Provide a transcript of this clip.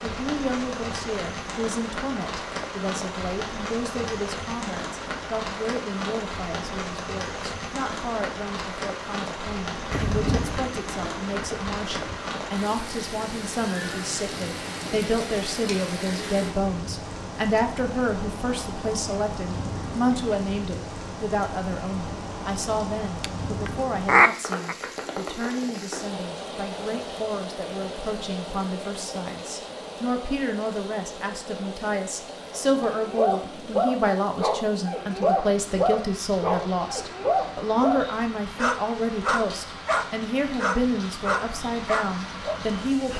The younger Garcia, who is in torment with us of late, and goes there with his comrades, doth greatly mortify us with his words. Not far it runs before it finds a plain, in which it spreads itself and makes it marshy, and oft is wont in summer to be sickly. They built their city over those dead bones, and after her who first the place selected, Mantua named it, without other only. I saw then, but before I had not seen, returning and descending, by great horrors that were approaching upon diverse sides. Nor Peter nor the rest asked of Matthias silver or gold, when he by lot was chosen unto the place the guilty soul had lost. But longer I my feet already toast, and here have been in this way upside down, than he will